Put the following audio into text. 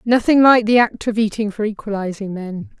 Nothing like the act of eating for equalising then.